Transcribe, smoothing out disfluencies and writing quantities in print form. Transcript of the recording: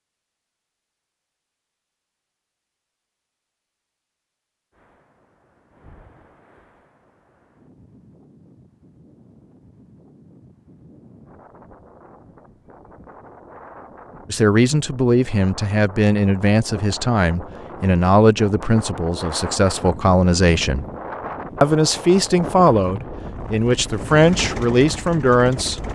Is there reason to believe him to have been in advance of his time in a knowledge of the principles of successful colonization? Ravenous feasting followed, in which the French, released from durance,